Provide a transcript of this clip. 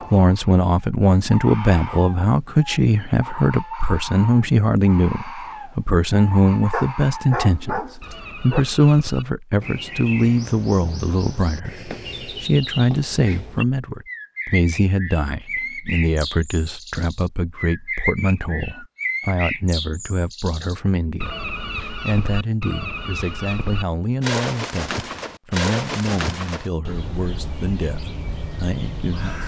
Florence went off at once into a babble of how could she have hurt a person whom she hardly knew, a person whom, with the best intentions, in pursuance of her efforts to leave the world a little brighter, she had tried to save from Edward. Maisie had died in the effort to strap up a great portmanteau. I ought never to have brought her from India. And that, indeed, is exactly how Leonora had done. From that moment until her worse than death, I do not